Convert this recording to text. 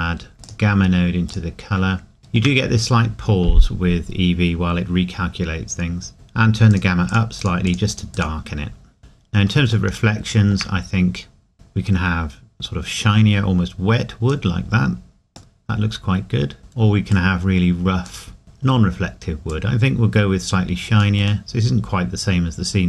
add gamma node into the color. You do get this slight pause with Eevee while it recalculates things, and turn the gamma up slightly just to darken it. Now in terms of reflections, I think we can have sort of shinier, almost wet wood like that. That looks quite good. Or we can have really rough, non-reflective wood. I think we'll go with slightly shinier. So this isn't quite the same as the scene